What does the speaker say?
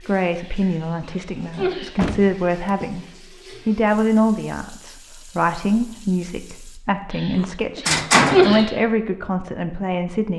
Gray's opinion on artistic matters was considered worth having. He dabbled in all the arts: writing, music, acting and sketching, and went to every good concert and play in Sydney.